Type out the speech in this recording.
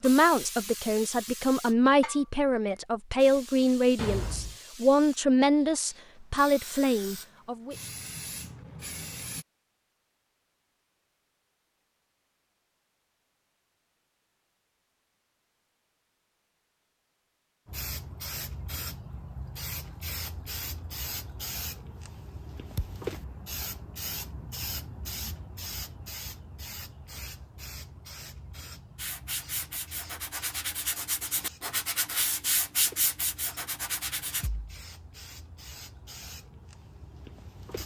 The mount of the cones had become a mighty pyramid of pale green radiance, one tremendous, pallid flame of which...